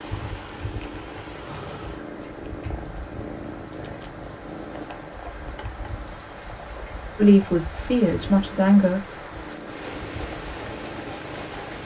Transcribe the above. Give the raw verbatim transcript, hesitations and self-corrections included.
Believe with fear as much as anger.